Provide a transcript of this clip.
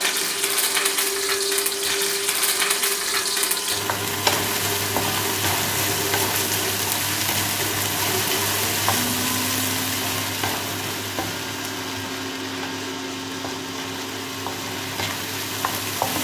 (no speech)